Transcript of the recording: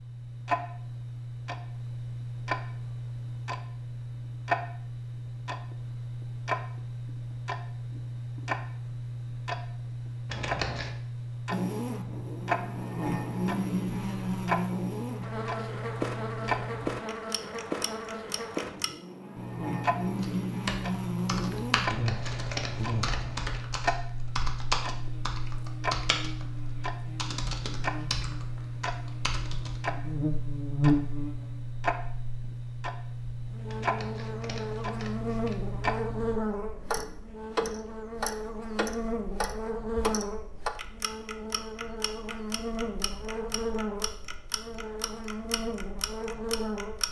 (no speech)